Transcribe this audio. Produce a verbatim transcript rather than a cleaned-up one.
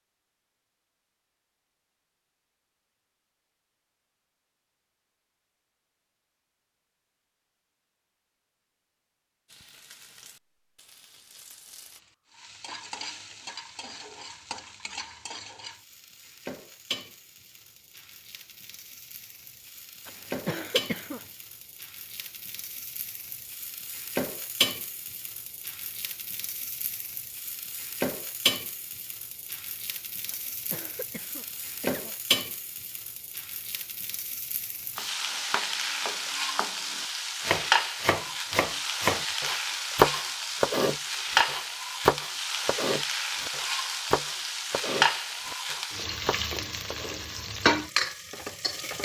(no speech)